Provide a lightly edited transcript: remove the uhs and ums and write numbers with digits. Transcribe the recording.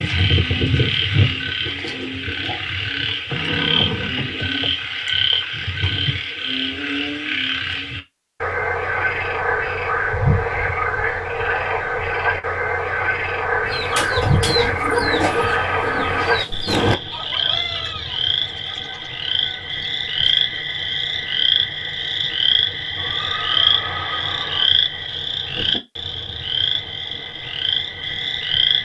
(no speech)